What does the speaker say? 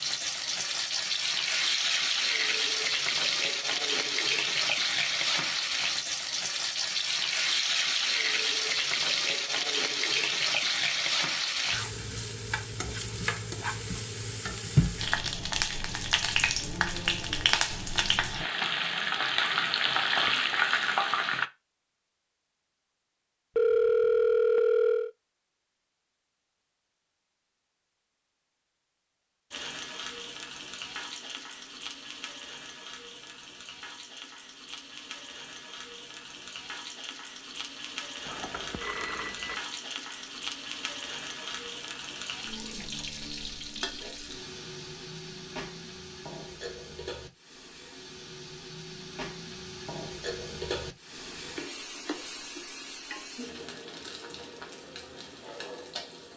(no speech)